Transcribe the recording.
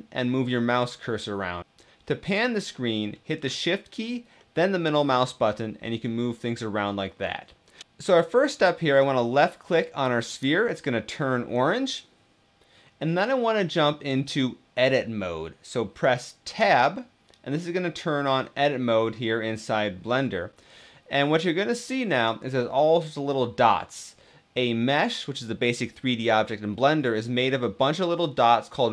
and move your mouse cursor around. To pan the screen, hit the Shift key, then the middle mouse button, and you can move things around like that. So our first step here, I want to left click on our sphere. It's going to turn orange. And then I want to jump into edit mode. So press Tab, and this is going to turn on edit mode here inside Blender. And what you're going to see now is there's all sorts of little dots. A mesh, which is the basic 3D object in Blender, is made of a bunch of little dots called